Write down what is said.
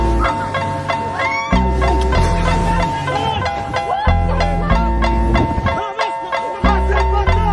(no speech)